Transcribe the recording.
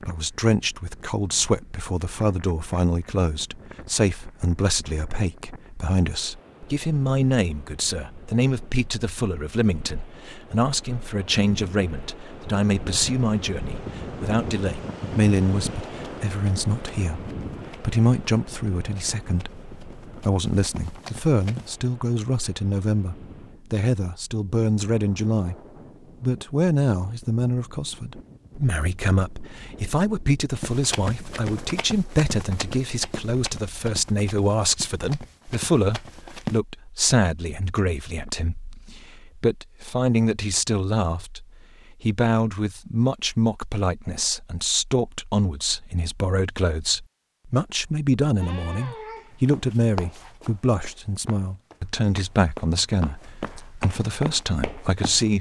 I was drenched with cold sweat before the farther door finally closed, safe and blessedly opaque, behind us. "Give him my name, good sir, the name of Peter the Fuller of Lymington, and ask him for a change of raiment, that I may pursue my journey without delay." Maylin whispered, "Everin's not here, but he might jump through at any second." I wasn't listening. The fern still grows russet in November. The heather still burns red in July. But where now is the Manor of Cosford? Marry, come up. If I were Peter the Fuller's wife, I would teach him better than to give his clothes to the first knave who asks for them. The Fuller looked sadly and gravely at him, but finding that he still laughed, he bowed with much mock politeness and stalked onwards in his borrowed clothes. Much may be done in a morning. He looked at Mary, who blushed and smiled. He turned his back on the scanner, and for the first time I could see